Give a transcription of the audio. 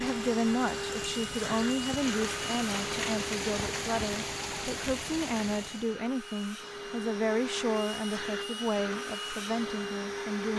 have given much if she could only have induced Anna to answer Gilbert's letter, but coaxing Anna to do anything was a very sure and effective way of preventing her from doing